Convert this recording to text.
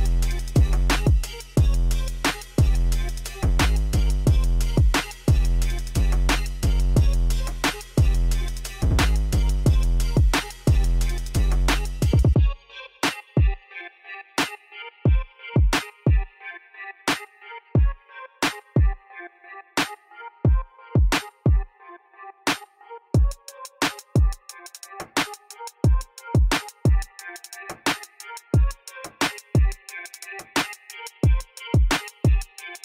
(no speech)